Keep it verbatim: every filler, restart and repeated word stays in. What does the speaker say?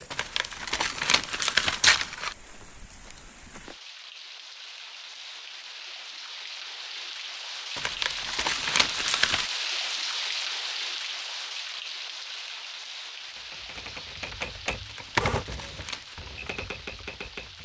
(no speech)